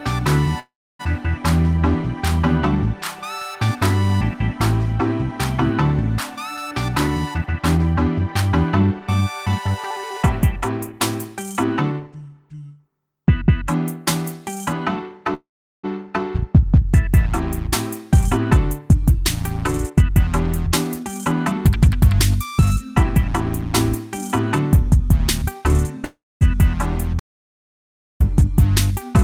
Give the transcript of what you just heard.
(no speech)